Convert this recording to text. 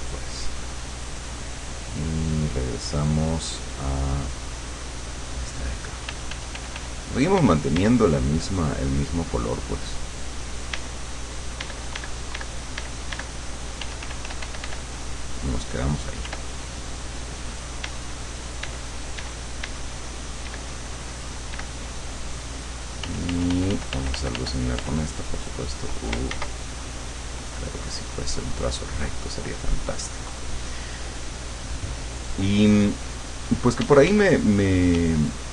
Y regresamos a esta de acá. Seguimos manteniendo el mismo color, pues. Nos quedamos ahí. Y vamos a alucinar con esta, por supuesto. Claro que si fuese un trazo recto sería fantástico. Y pues que por ahí me